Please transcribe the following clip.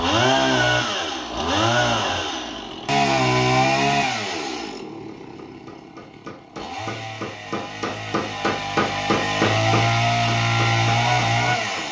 (no speech)